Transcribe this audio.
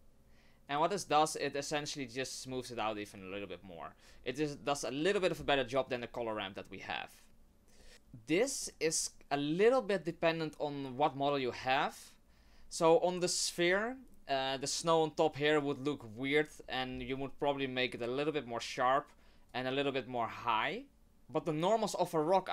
And what this does, it essentially just smooths it out even a little bit more. It just does a little bit of a better job than the color ramp that we have. This is a little bit dependent on what model you have. So on the Sphere, the snow on top here would look weird, and you would probably make it a little bit more sharp and a little bit more high. But the normals of a rock